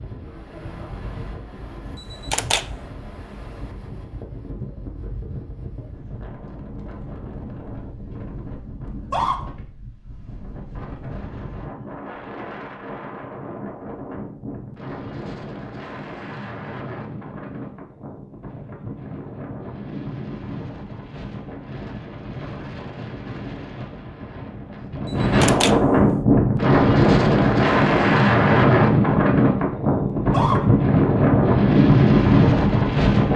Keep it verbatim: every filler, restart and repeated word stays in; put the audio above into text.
(no speech)